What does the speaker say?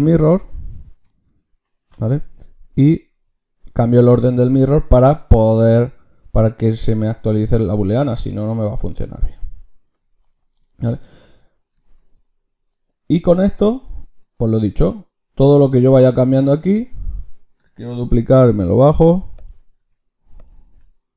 mirror, ¿vale? Y cambio el orden del mirror para que se me actualice la booleana, si no, no me va a funcionar bien, ¿vale? Y con esto, pues lo dicho, todo lo que yo vaya cambiando aquí, quiero duplicar, me lo bajo,